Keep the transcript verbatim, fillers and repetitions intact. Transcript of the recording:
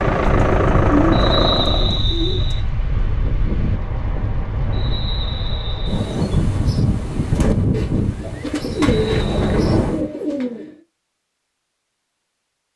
(no speech)